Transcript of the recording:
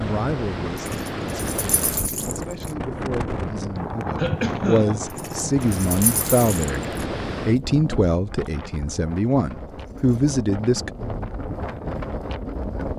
rivaled with, especially before it was in public, was Sigismund Thalberg, 1812 to 1871, who visited this